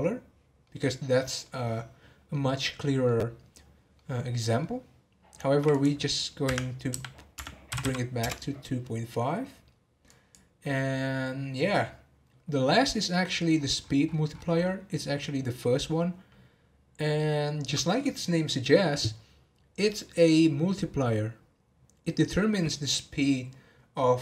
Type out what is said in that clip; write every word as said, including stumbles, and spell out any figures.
color, because that's uh, a much clearer uh, example. However, we're just going to bring it back to two point five. And yeah, the last is actually the speed multiplier. It's actually the first one. And just like its name suggests, it's a multiplier. It determines the speed of